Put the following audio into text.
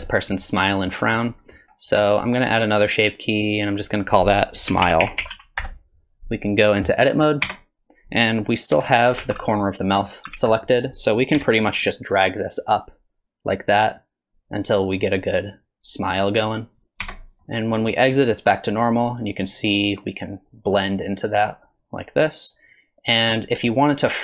person's smile and frown. So I'm going to add another shape key, and I'm just going to call that smile. We can go into edit mode, and we still have the corner of the mouth selected, so we can pretty much just drag this up like that until we get a good smile going. And when we exit, it's back to normal, and you can see we can blend into that like this. And if you wanted to